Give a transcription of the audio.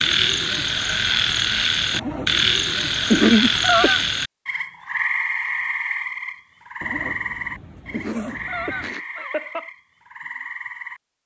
(no speech)